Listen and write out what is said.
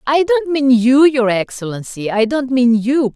I don't mean you, Your Excellency. I don't mean you.